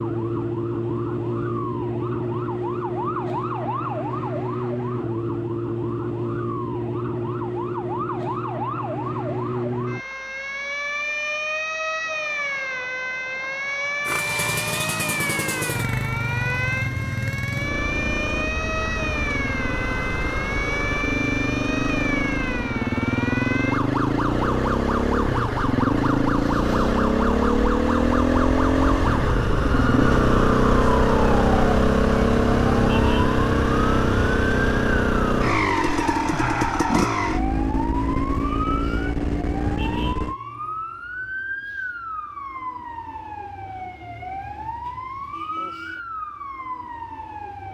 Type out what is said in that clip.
(no speech)